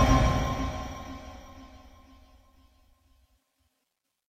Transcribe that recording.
(no speech)